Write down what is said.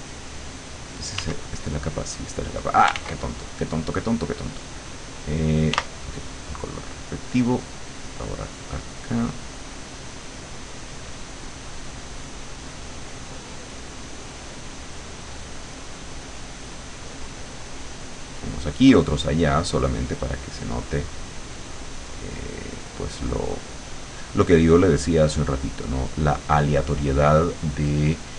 Esta es la capa, sí, esta es la capa. ¡Ah! ¡Qué tonto! ¡Qué tonto! ¡Qué tonto! ¡Qué tonto! Okay, el color respectivo. Ahora acá. Unos aquí, otros allá, solamente para que se note pues lo que yo le decía hace un ratito, ¿no? La aleatoriedad de